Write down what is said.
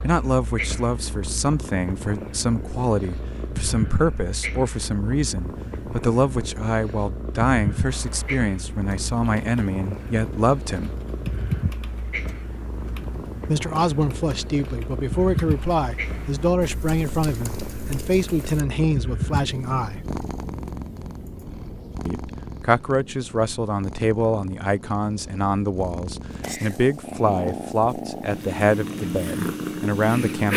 not love which loves for something, for some quality, for some purpose, or for some reason, but the love which I, while dying, first experienced when I saw my enemy and yet loved him. Mr. Osborne flushed deeply, but before he could reply, his daughter sprang in front of him and faced Lieutenant Haynes with flashing eye. Cockroaches rustled on the table, on the icons, and on the walls, and a big fly flopped at the head of the bed and around the candle.